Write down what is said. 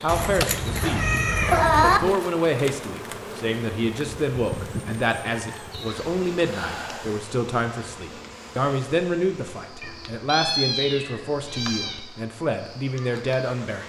Hal Ferris was seized. Thor went away hastily, saying that he had just then woke, and that as it was only midnight, there was still time for sleep. The armies then renewed the fight, and at last the invaders were forced to yield, and fled, leaving their dead unburied.